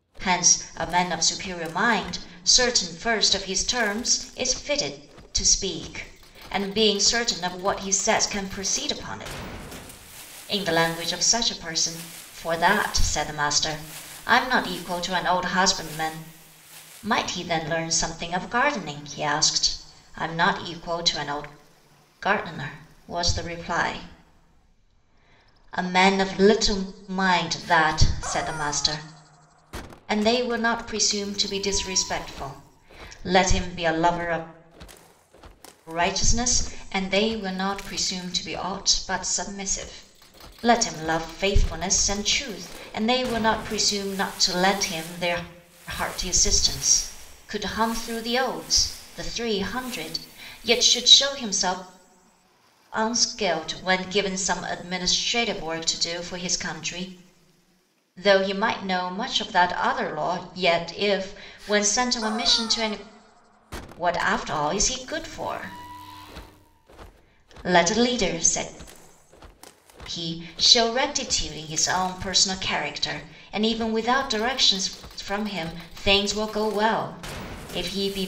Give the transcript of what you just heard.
Hence a man of superior mind, certain first of his terms, is fitted to speak, and being certain of what he says can proceed upon it. In the language of such a person, for that, said the Master, I am not equal to an old husbandman. Might he then learn something of gardening? He asked. I am not equal to an old gardener, was the reply. A man of little mind that, said the Master. And they will not presume to be disrespectful. Let him be a lover of righteousness, and they will not presume to be aught but submissive. Let him love faithfulness and truth, and they will not presume not to lend him their hearty assistance. Could hum through the odes, the 300, yet should show himself unskilled when given some administrative work to do for his country. Though he might know much of that other law, yet if, when sent on a mission to any, what after all is he good for? Let a leader, said he, show rectitude in his own personal character, and even without directions from him, things will go well. If he be